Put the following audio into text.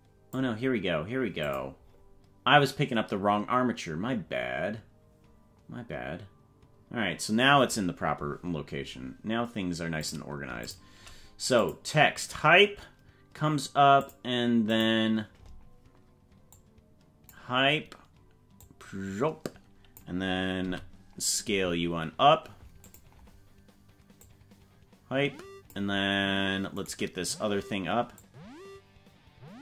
Oh no, here we go, here we go. I was picking up the wrong armature, my bad. My bad. Alright, so now it's in the proper location. Now things are nice and organized. So, text hype comes up, and then hype, and then scale you on up. Hype, and then let's get this other thing up.